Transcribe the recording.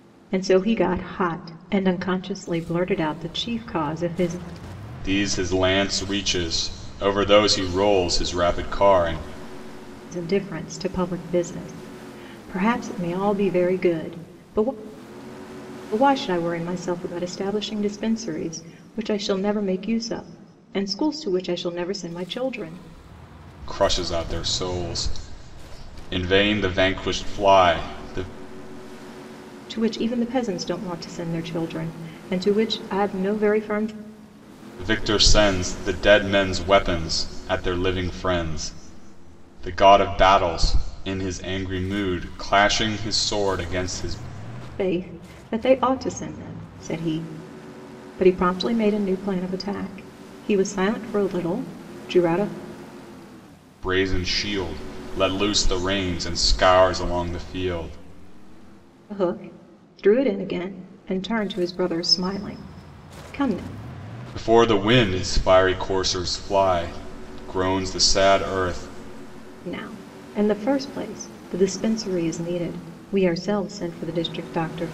And so he got hot, and unconsciously blurted out the chief cause of his his lance reaches over those he rolls his rapid car and his indifference to public business. Perhaps it may all be very good, but why should I worry myself about establishing dispensaries which I shall never make use of, and schools to which I shall never send my children? Crushes out their souls. In vain the vanquished fly, to which even the peasants don't want to send their children, and to which I have no very firm. The victor sends the dead men's weapons at their living friends. The god of battles, in his angry mood, clashing his sword against his faith, that they ought to send them, said he. But he promptly made a new plan of attack. He was silent for a little, drew out a brazen shield, let loose the reins, and scours along the field. A hook, drew it in again, and turned to his brothers smiling. Come now. Before the wind his fiery coursers fly, groans the sad earth. Now, in the first place, the dispensary is needed. We ourselves sent for the district doctor